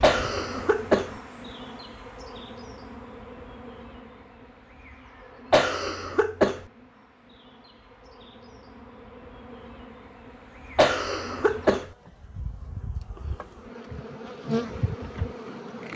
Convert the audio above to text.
(no speech)